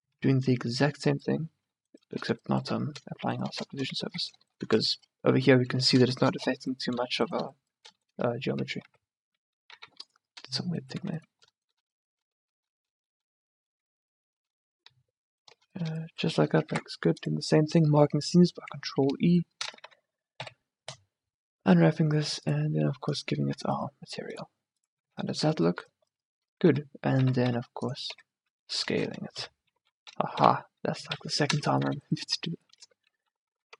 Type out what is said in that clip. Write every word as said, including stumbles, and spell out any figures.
doing the exact same thing, except not um, applying our subdivision surface, because over here we can see that it's not affecting too much of our uh, geometry. Did some weird thing there. Uh, just like that, looks good. Doing the same thing, marking seams by Control E, unwrapping this, and then of course giving it our material. How does that look? Good. And then of course scaling it. Aha, that's like the second time I remember to do that.